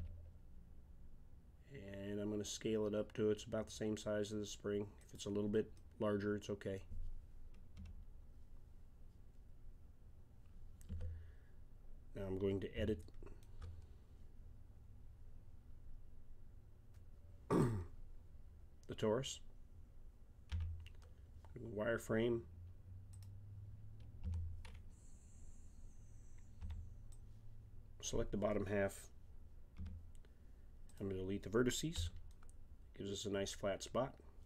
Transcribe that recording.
And I'm going to scale it up to it's about the same size as the spring. If it's a little bit larger, it's okay. Now I'm going to edit. The torus. Wireframe. Select the bottom half. I'm going to delete the vertices. Gives us a nice flat spot.